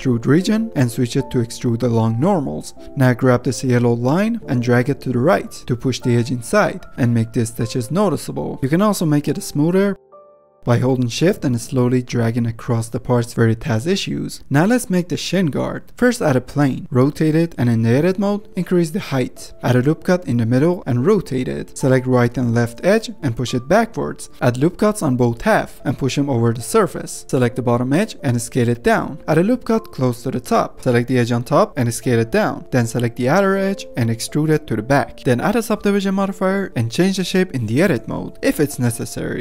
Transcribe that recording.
extrude region and switch it to extrude along normals. Now grab this yellow line and drag it to the right to push the edge inside and make the stitches noticeable. You can also make it smoother by holding shift and slowly dragging across the parts where it has issues. Now let's make the shin guard. First add a plane, rotate it, and in the edit mode, increase the height. Add a loop cut in the middle and rotate it. Select right and left edge and push it backwards. Add loop cuts on both halves and push them over the surface. Select the bottom edge and scale it down. Add a loop cut close to the top. Select the edge on top and scale it down. Then select the outer edge and extrude it to the back. Then add a subdivision modifier and change the shape in the edit mode if it's necessary.